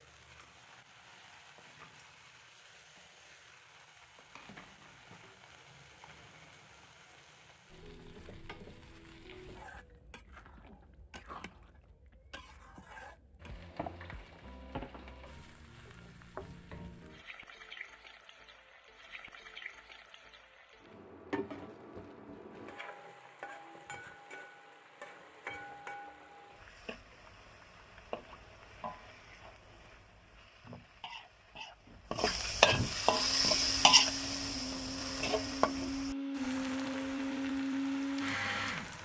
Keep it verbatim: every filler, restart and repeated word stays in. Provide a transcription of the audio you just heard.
(no speech)